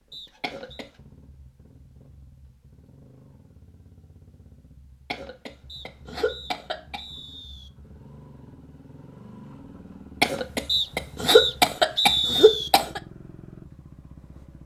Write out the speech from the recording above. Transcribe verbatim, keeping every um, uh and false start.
(no speech)